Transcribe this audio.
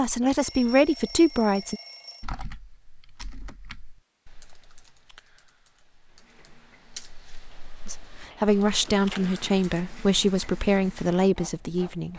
and let us be ready for 2 brides. Having rushed down from her chamber, where she was preparing for the labours of the evening.